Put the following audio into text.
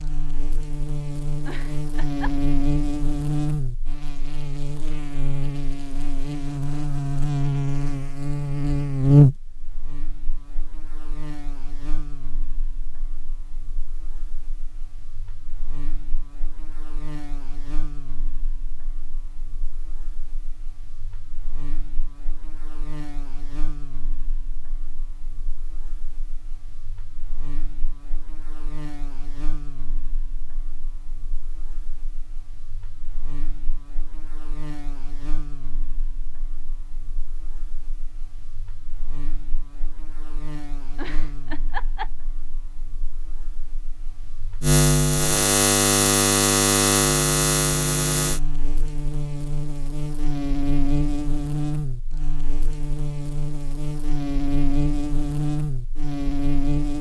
(no speech)